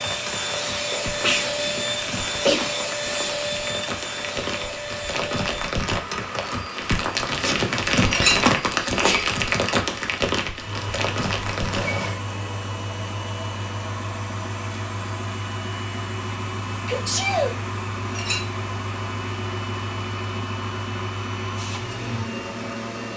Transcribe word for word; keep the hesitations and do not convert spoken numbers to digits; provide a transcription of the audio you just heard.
Achoo!